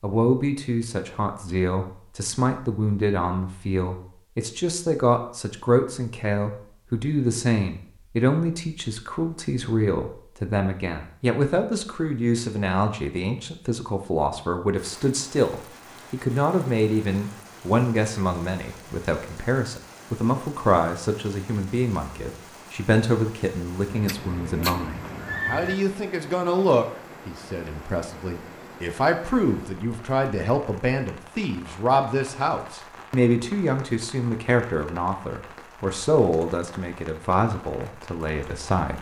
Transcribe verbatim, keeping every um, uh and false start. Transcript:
A woe be to such hot zeal, to smite the wounded on the field. It's just they got such groats and kale, who do the same. It only teaches cruelties real to them again. Yet without this crude use of analogy, the ancient physical philosopher would have stood still. He could not have made even one guess among many, without comparison. With a muffled cry, such as a human being might give, she bent over the kitten, licking its wounds and moaning. How do you think it's gonna look, he said impressively, if I prove that you've tried to help a band of thieves rob this house? He may be too young to assume the character of an author, or so old as to make it advisable to lay it aside.